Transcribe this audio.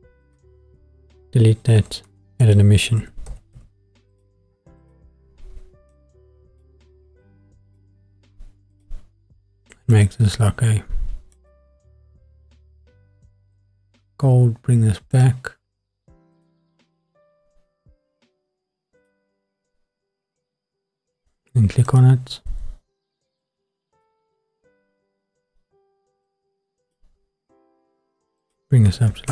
delete that, add an emission. Make this like a gold, bring this back. And click on it. Bring this up to